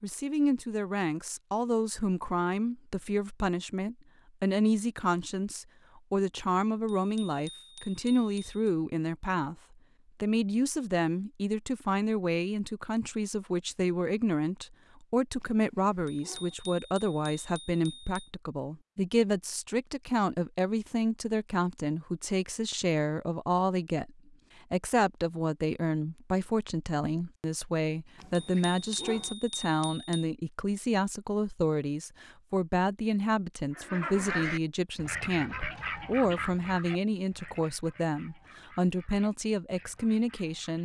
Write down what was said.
receiving into their ranks all those whom crime, the fear of punishment, an uneasy conscience, or the charm of a roaming life continually threw in their path. They made use of them either to find their way into countries of which they were ignorant, or to commit robberies which would otherwise have been impracticable. They give a strict account of everything to their captain, who takes his share of all they get, except of what they earn by fortune-telling, this way that the magistrates of the town and the ecclesiastical authorities forbade the inhabitants from visiting the Egyptians' camp, or from having any intercourse with them, under penalty of excommunication